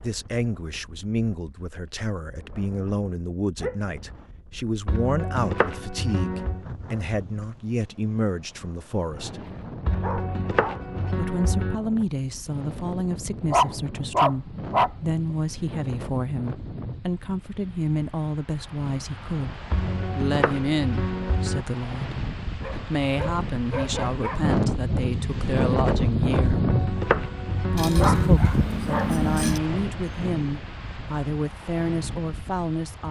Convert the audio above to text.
This anguish was mingled with her terror at being alone in the woods at night. She was worn out with fatigue and had not yet emerged from the forest. But when Sir Palomides saw the falling of sickness of Sir Tristram, then was he heavy for him, and comforted him in all the best wise he could. "Let him in," said the Lord. "May happen he shall repent that they took their lodging here. On this hope, and I may meet with him, either with fairness or foulness,